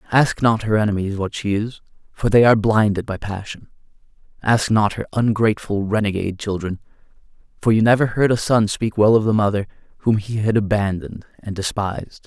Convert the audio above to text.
Ask not her enemies what she is, for they are blinded by passion. Ask not her ungrateful renegade children, for you never heard a son speak well of the mother whom he had abandoned and despised.